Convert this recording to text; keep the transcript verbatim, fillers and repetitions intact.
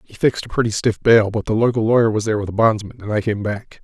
He fixed a pretty stiff bail, but the local lawyer was there with a bondsman, and I came back.